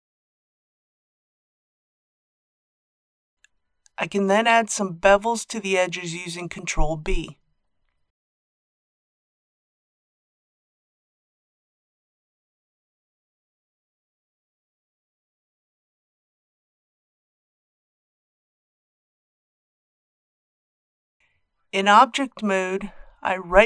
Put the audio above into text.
I can then add some bevels to the edges using Control B. In object mode, I right